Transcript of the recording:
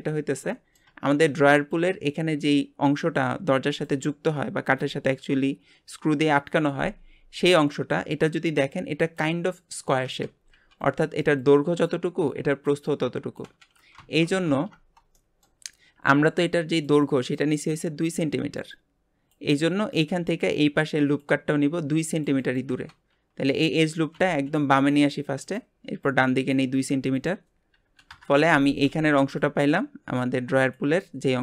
এটা হইতেছে আমাদের ড্রয়ার পুলের এখানে যেই অংশটা দরজার সাথে যুক্ত হয় বা কাঠের সাথে অ্যাকচুয়ালি স্ক্রু দিয়ে আটকানো হয় সেই অংশটা, এটা যদি দেখেন এটা কাইন্ড অফ স্কোয়ার শেপ, অর্থাৎ এটার দৈর্ঘ্য যতটুকু এটার প্রস্থ ততটুকু। এই জন্য আমরা তো এটার যেই দৈর্ঘ্য সেটা নিচে হয়েছে 2 সেন্টিমিটার, এই জন্য এইখান থেকে এই পাশে লুপ কাটটাও নিব 2 সেন্টিমিটারই দূরে। তাহলে এই এজ লুপটা একদম বামে নিয়ে আসি ফার্স্টে, এরপর ডান দিকে নেই 2 সেন্টিমিটার। ফলে আমি এইখানের অংশটা পাইলাম আমাদের ড্রয়ার পুলের যে